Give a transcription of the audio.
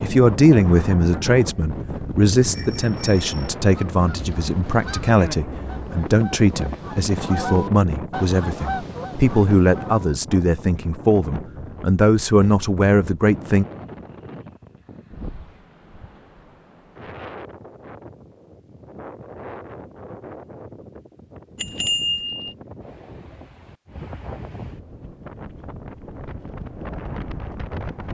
If you are dealing with him as a tradesman, resist the temptation to take advantage of his impracticality and don't treat him as if you thought money was everything. People who let others do their thinking for them, and those who are not aware of the great thing